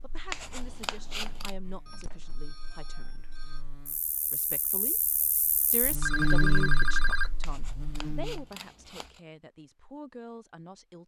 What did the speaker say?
but perhaps in this suggestion I am not sufficiently high-toned. Respectfully, Cyrus W. Hitchcock Ton. They will perhaps take care that these poor girls are not ill